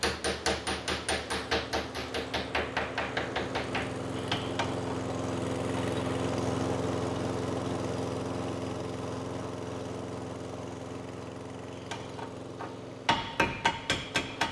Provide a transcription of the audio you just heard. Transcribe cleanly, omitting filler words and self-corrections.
(no speech)